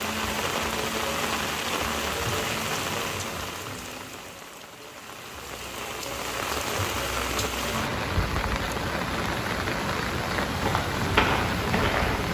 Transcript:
(no speech)